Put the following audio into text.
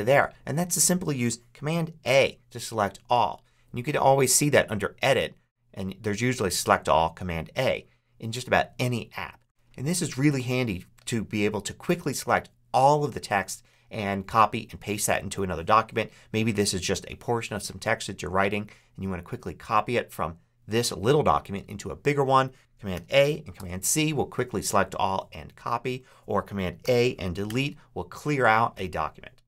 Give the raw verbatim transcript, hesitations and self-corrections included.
there. And that's to simply use Command A to select all. And you can always see that under Edit, and there's usually Select All, Command A in just about any app. And this is really handy to be able to quickly select all of the text and copy and paste that into another document. Maybe this is just a portion of some text that you're writing and you want to quickly copy it from this little document into a bigger one. Command A and Command C will quickly select all and copy, or Command A and delete will clear out a document.